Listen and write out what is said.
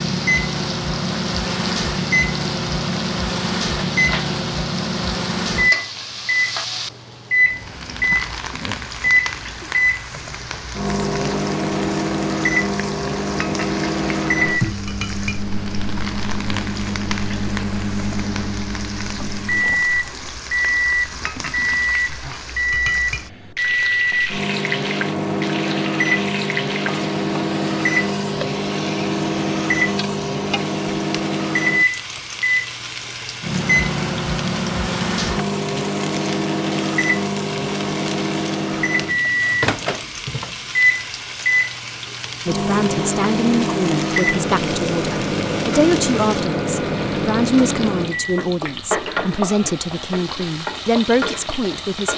with Brandon standing in the corner with his back toward her. A day or two after this, Brandon was commanded to an audience and presented to the King and Queen, then broke its point with his